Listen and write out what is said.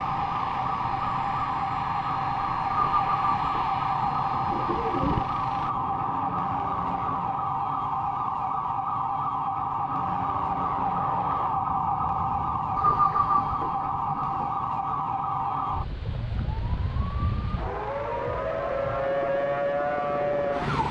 (no speech)